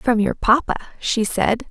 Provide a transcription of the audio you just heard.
"From your papa," she said.